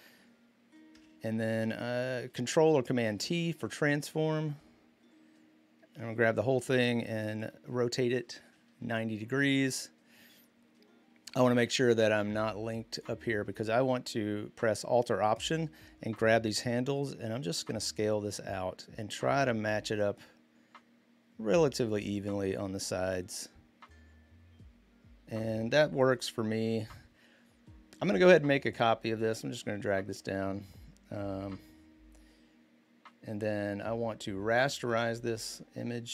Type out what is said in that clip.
And then Control or Command T for transform. I'm going to grab the whole thing and rotate it 90 degrees. I want to make sure that I'm not linked up here because I want to press Alt or Option and grab these handles, and I'm just going to scale this out and try to match it up relatively evenly on the sides. And that works for me. I'm going to go ahead and make a copy of this. I'm just going to drag this down. And then I want to rasterize this image.